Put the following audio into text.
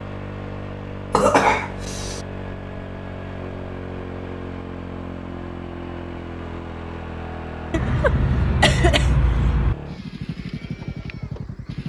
(no speech)